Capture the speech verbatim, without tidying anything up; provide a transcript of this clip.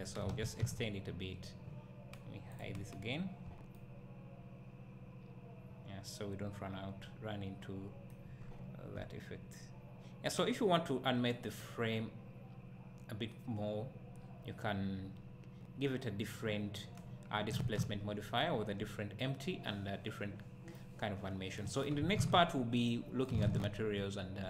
So I'll just extend it a bit. Let me hide this again. Yeah, so we don't run out, run into uh, that effect. Yeah, so if you want to animate the frame a bit more, you can give it a different uh, displacement modifier with a different empty and a different kind of animation. So in the next part, we'll be looking at the materials and uh,